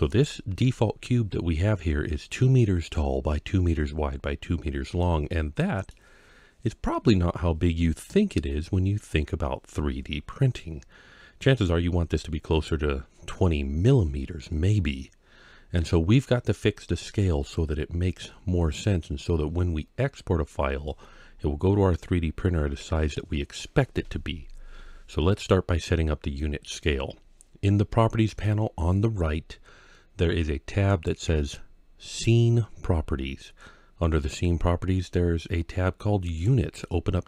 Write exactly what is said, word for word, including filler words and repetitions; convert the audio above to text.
So this default cube that we have here is two meters tall by two meters wide by two meters long, and that is probably not how big you think it is when you think about three D printing. Chances are you want this to be closer to twenty millimeters, maybe. And so we've got to fix the scale so that it makes more sense, and so that when we export a file, it will go to our three D printer at a size that we expect it to be. So let's start by setting up the unit scale. In the Properties panel on the right, there is a tab that says Scene Properties. Under the Scene Properties, there's a tab called Units. Open up